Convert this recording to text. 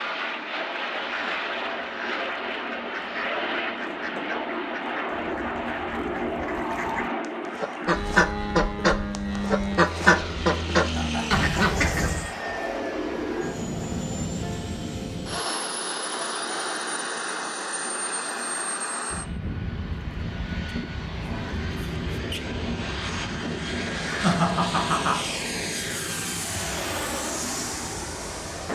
(no speech)